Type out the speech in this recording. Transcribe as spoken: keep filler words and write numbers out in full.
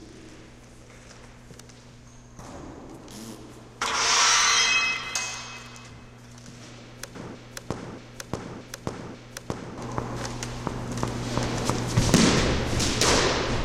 (no speech)